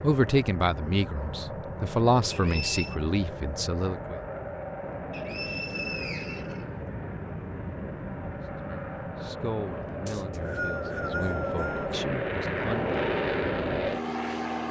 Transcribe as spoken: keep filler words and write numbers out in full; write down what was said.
Overtaken by the megrims, the philosopher may seek relief in soliloquy. Skull with the military feels of his wounded folk. She was an unbeliever.